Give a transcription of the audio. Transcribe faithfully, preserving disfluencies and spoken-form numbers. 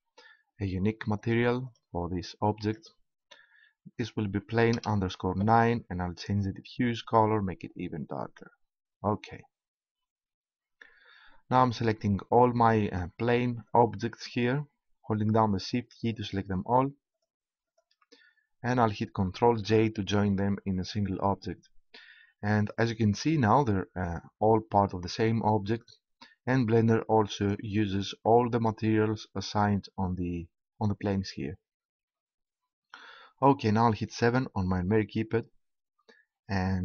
a unique material for this object. This will be plane underscore nine, and I'll change the diffuse color, make it even darker. Okay. Now I'm selecting all my uh, plane objects here, holding down the shift key to select them all, and I'll hit control J to join them in a single object. And as you can see now, they're uh, all part of the same object, and Blender also uses all the materials assigned on the on the planes here. Okay, now I'll hit seven on my numeric keypad, and